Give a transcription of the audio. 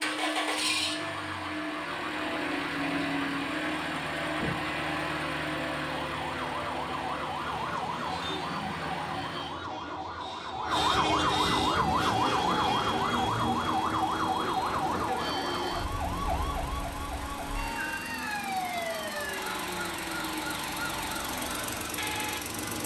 (no speech)